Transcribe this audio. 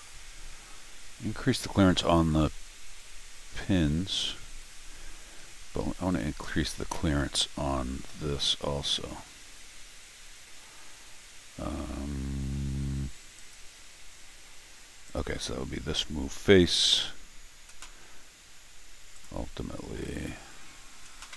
Increase the clearance on the pins, but I want to increase the clearance on this also. Okay, so that would be this move face. Ultimately,